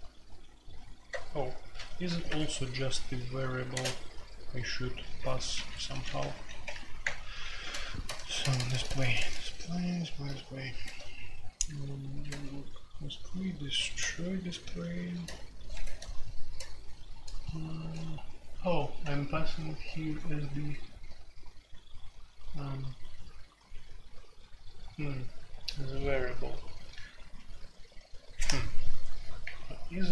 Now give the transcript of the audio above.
Oh, is it also just the variable I should pass somehow? So display. Destroy display. Oh, I'm passing it here as the as a variable.